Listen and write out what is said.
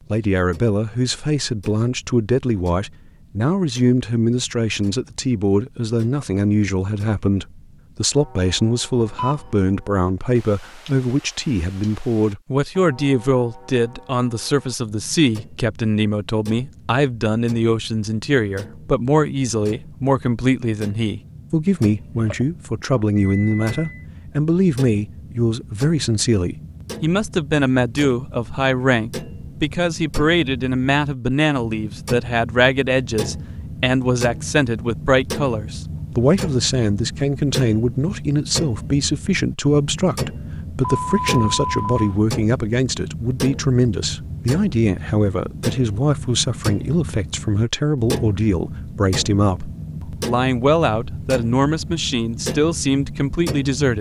Lady Arabella, whose face had blanched to a deadly white, now resumed her ministrations at the tea-board as though nothing unusual had happened. The slop basin was full of half-burned brown paper over which tea had been poured. "What your D'Urville did on the surface of the sea," Captain Nemo told me, "I've done in the ocean's interior, but more easily, more completely than he." "Forgive me, won't you, for troubling you in the matter, and believe me, yours very sincerely." He must have been a Madu of high rank, because he paraded in a mat of banana leaves that had ragged edges and was accented with bright colors. The weight of the sand this can contain would not in itself be sufficient to obstruct, but the friction of such a body working up against it would be tremendous. The idea, however, that his wife was suffering ill effects from her terrible ordeal braced him up. Lying well out, that enormous machine still seemed completely deserted.